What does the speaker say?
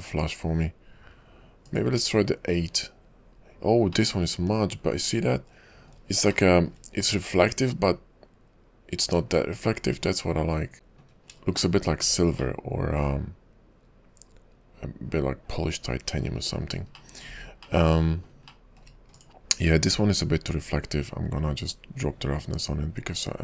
flush for me. Maybe let's try the 8. Oh, this one is much better. See that? It's like it's reflective, but it's not that reflective. That's what I like. Looks a bit like silver or a bit like polished titanium or something. Yeah, this one is a bit too reflective. I'm gonna just drop the roughness on it because